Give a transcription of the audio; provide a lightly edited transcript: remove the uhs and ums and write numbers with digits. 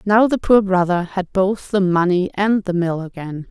Now the poor brother had both the money and the mill again.